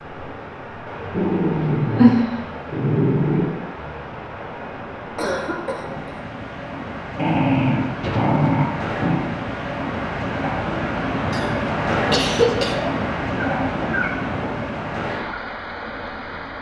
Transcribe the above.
(no speech)